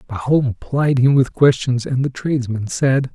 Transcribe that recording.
Pahom plied him with questions, and the tradesman said,